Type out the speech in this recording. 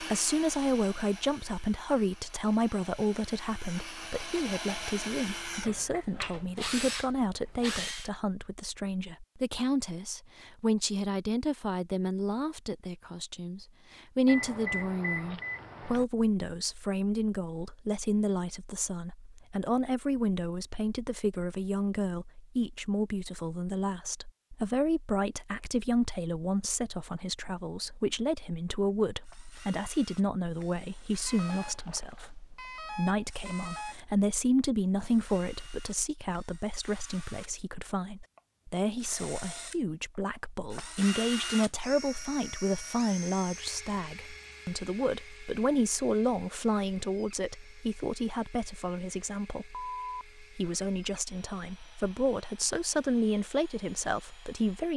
As soon as I awoke, I jumped up and hurried to tell my brother all that had happened, but he had left his room, and his servant told me that he had gone out at daybreak to hunt with the stranger. The Countess, when she had identified them and laughed at their costumes, went into the drawing room. 12 windows, framed in gold, let in the light of the sun, and on every window was painted the figure of a young girl, each more beautiful than the last. A very bright, active young tailor once set off on his travels, which led him into a wood, and as he did not know the way, he soon lost himself. Night came on, and there seemed to be nothing for it but to seek out the best resting place he could find. There he saw a huge black bull engaged in a terrible fight with a fine large stag. Into the wood, but when he saw Long flying towards it, he thought he had better follow his example. He was only just in time, for Broad had so suddenly inflated himself that he very